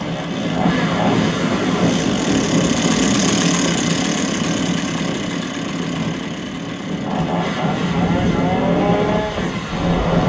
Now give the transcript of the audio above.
(no speech)